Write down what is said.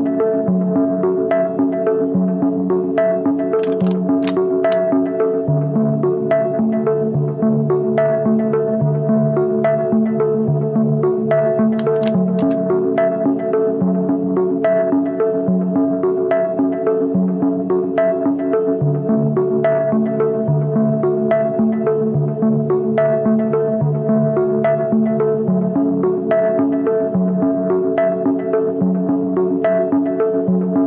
(no speech)